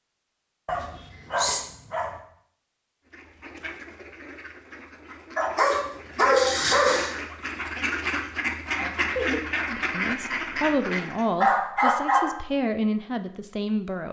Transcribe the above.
Yes, probably in all, the sexes pair and inhabit the same burrow.